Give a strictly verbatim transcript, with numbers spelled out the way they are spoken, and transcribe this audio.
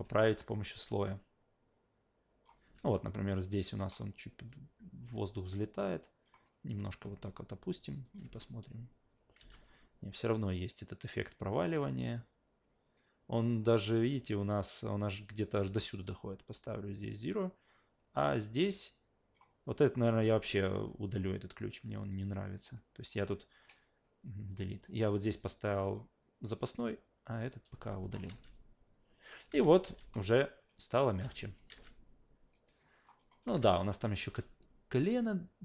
поправить с помощью слоя. Ну, вот, например, здесь у нас он чуть в воздух взлетает. Немножко вот так вот опустим и посмотрим. И все равно есть этот эффект проваливания. Он даже, видите, у нас он аж где-то аж до сюда доходит. Поставлю здесь zero. А здесь, вот это, наверное, я вообще удалю этот ключ. Мне он не нравится. То есть я тут delete. Я вот здесь поставил запасной, а этот пока удалил. И вот уже стало мягче. Ну да, у нас там еще колено